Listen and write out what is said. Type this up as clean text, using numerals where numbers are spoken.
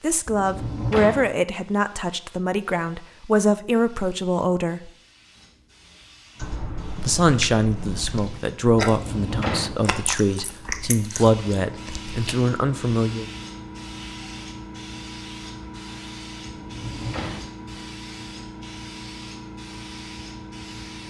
This glove, wherever it had not touched the muddy ground, was of irreproachable odor. The sun shining through the smoke that drove up from the tops of the trees seemed blood red, and through an unfamiliar